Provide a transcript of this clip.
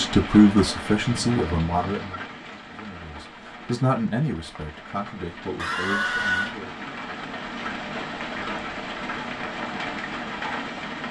to prove the sufficiency of a moderate number of alternatives does not in any respect contradict what was urged on the